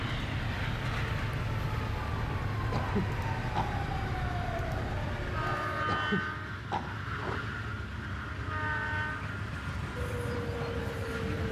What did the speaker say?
(no speech)